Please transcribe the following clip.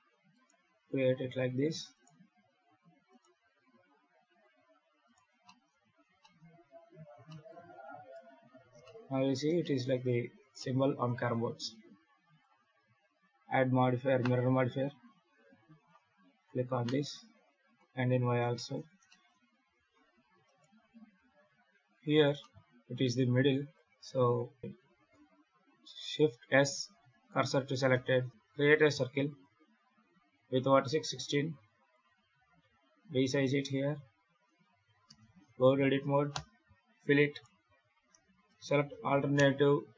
create it like this. Now you see it is like the symbol on carom boards. Add modifier, mirror modifier. Click on this, and in Y also. Here it is the middle, so Shift S, cursor to selected, create a circle with vertex 16, resize it here, go to edit mode, fill it, select alternative